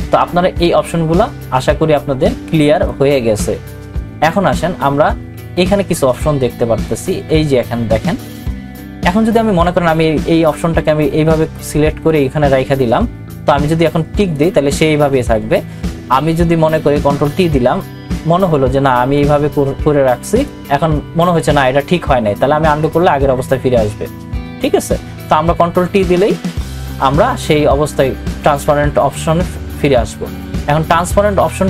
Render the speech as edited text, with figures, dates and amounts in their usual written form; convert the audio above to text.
তো আপনারা এই অপশনগুলো আশা করি আপনাদের ক্লিয়ার হয়ে গেছে। এখন আসেন আমরা এখানে কিছু অপশন দেখতে পারতেছি, এই যে এখানে দেখেন। এখন যদি আমি মনে করেন আমি এই অপশনটাকে আমি এইভাবে সিলেক্ট করে এখানে রাইখা দিলাম, তো আমি যদি এখন টিক দিই তাহলে সে এইভাবেই থাকবে। আমি যদি মনে করি কন্ট্রোল টি দিলাম, মনে হলো যে না আমি এইভাবে করে রাখছি, এখন মনে হচ্ছে না এটা ঠিক হয় নাই, তাহলে আমি আনডু করলে আগের অবস্থায় ফিরে আসবে। ঠিক আছে, তো আমরা কন্ট্রোল টি দিলেই আমরা সেই অবস্থায় ট্রান্সপারেন্ট অপশনে ফিরে আসবো। এখন ট্রান্সপারেন্ট অপশন